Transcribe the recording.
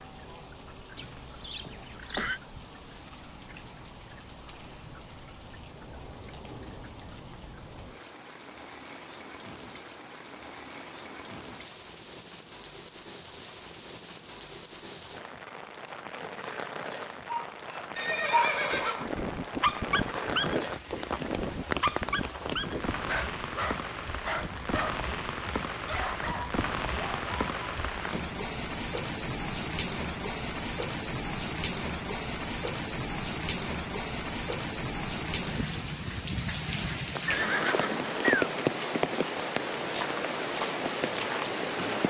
(no speech)